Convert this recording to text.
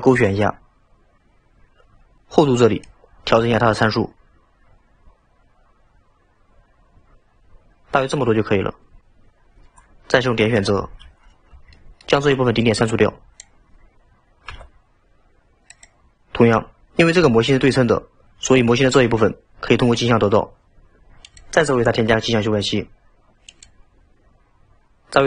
勾选一下厚度，这里调整一下它的参数，大约这么多就可以了。再用点选择将这一部分顶点删除掉。同样，因为这个模型是对称的，所以模型的这一部分可以通过迹象得到。再次为它添加迹象修改器。